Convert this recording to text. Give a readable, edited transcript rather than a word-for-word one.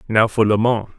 Now for Le Mans.